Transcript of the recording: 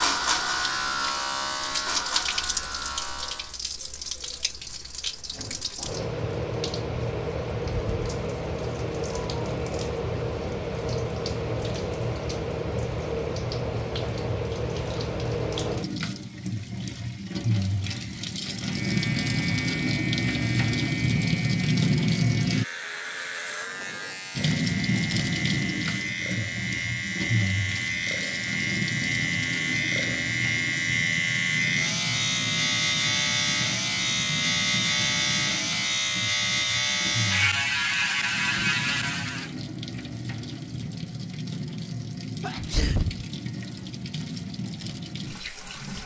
(no speech)